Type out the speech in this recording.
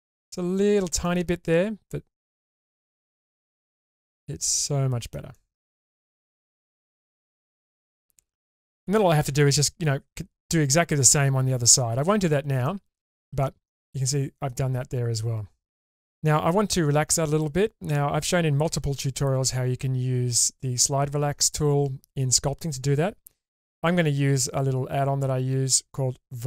It's a little tiny bit there, but it's so much better. And then all I have to do is just, you know, do exactly the same on the other side. I won't do that now, but you can see I've done that there as well. Now I want to relax that a little bit. Now I've shown in multiple tutorials how you can use the slide relax tool in sculpting to do that. I'm going to use a little add-on that I use called